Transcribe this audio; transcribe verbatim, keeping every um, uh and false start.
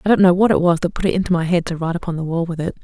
I don't know what it was that put it into my head to write up on the wall with it.